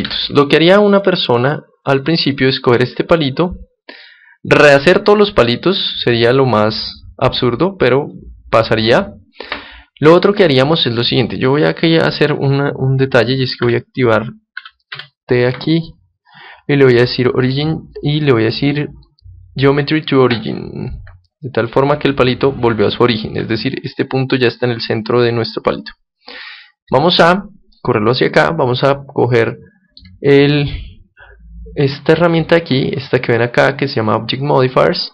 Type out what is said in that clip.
Lo que haría una persona al principio es coger este palito, rehacer todos los palitos, sería lo más absurdo, pero pasaría. Lo otro que haríamos es lo siguiente. Yo voy aquí a hacer un detalle, y es que voy a activar de aquí y le voy a decir origin y le voy a decir geometry to origin, de tal forma que el palito volvió a su origen, es decir, este punto ya está en el centro de nuestro palito. Vamos a correrlo hacia acá, vamos a coger esta herramienta aquí, esta que ven acá, que se llama Object Modifiers,